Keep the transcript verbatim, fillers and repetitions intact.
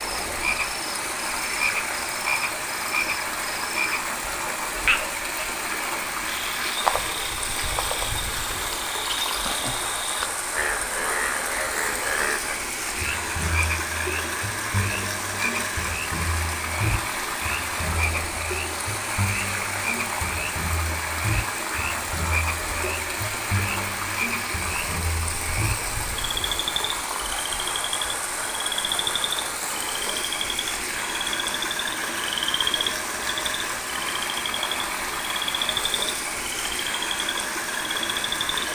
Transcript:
(no speech)